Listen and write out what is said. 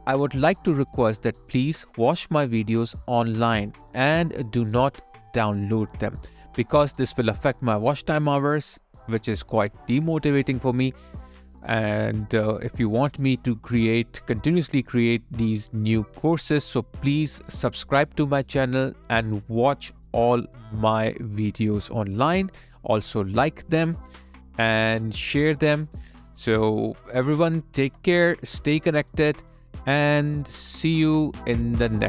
I would like to request that please watch my videos online and do not download them, because this will affect my watch time hours, which is quite demotivating for me. And if you want me to continuously create these new courses, so please subscribe to my channel and watch all my videos online. Also like them and share them. So everyone, take care, stay connected, and see you in the next